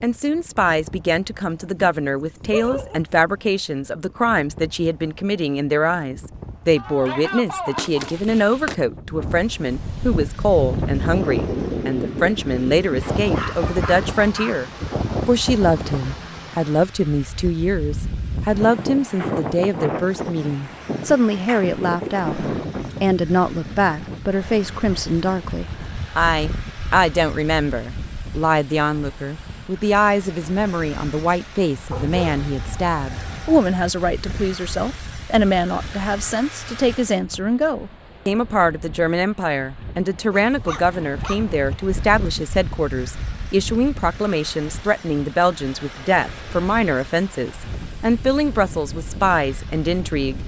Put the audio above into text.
and soon spies began to come to the governor with tales and fabrications of the crimes that she had been committing in their eyes. They bore witness that she had given an overcoat to a Frenchman who was cold and hungry, and the Frenchman later escaped over the Dutch frontier. For she loved him, had loved him these 2 years, had loved him since the day of their first meeting. Suddenly Harriet laughed out. Anne did not look back, but her face crimsoned darkly. I don't remember, lied the onlooker, with the eyes of his memory on the white face of the man he had stabbed. A woman has a right to please herself, and a man ought to have sense to take his answer and go. Became a part of the German Empire, and a tyrannical governor came there to establish his headquarters, issuing proclamations threatening the Belgians with death for minor offenses, and filling Brussels with spies and intrigue.